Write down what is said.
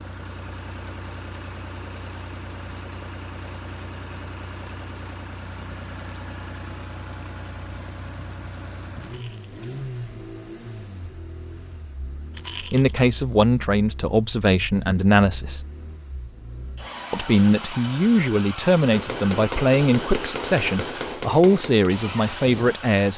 In the case of one trained to observation and analysis, what been that he usually terminated them by playing in quick succession a whole series of my favourite airs